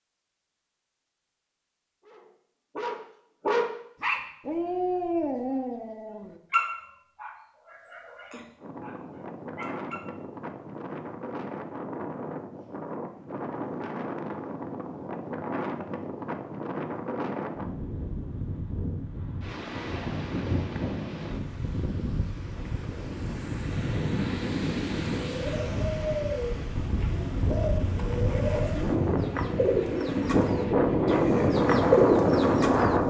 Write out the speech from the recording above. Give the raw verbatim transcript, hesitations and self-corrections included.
(no speech)